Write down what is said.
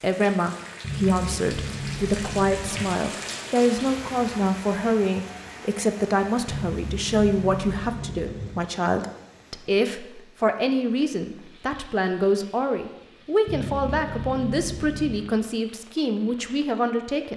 "Grandma," he answered, with a quiet smile, "there is no cause now for hurrying, except that I must hurry to show you what you have to do, my child. If, for any reason, that plan goes awry, we can fall back upon this prettily conceived scheme which we have undertaken.